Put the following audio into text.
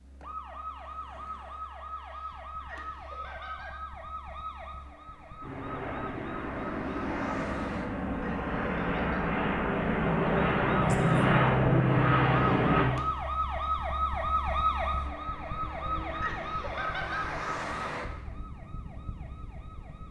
(no speech)